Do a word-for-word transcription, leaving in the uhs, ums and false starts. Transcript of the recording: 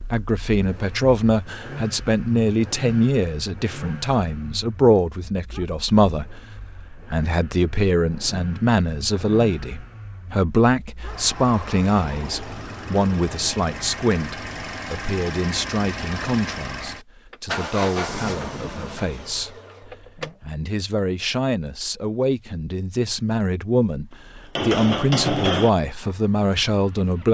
Agrafena Petrovna had spent nearly ten years at different times abroad with Nekhludoff's mother, and had the appearance and manners of a lady. Her black, sparkling eyes, one with a slight squint, appeared in striking contrast to the dull pallor of her face, and his very shyness awakened in this married woman, the unprincipled wife of the Marechal de Noblesse,